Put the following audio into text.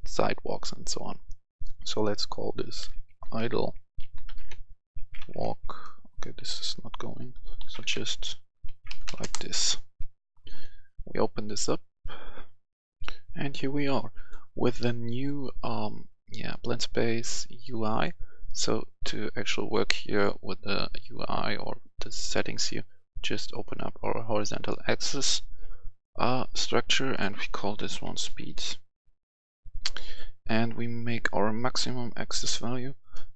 sidewalks and so on. So let's call this idle walk. Okay, this is not going, so just like this. We open this up, and here we are with the new BlendSpace UI. So to actually work here with the UI or the settings here, just open up our horizontal axis structure, and we call this one speed, and we make our maximum axis value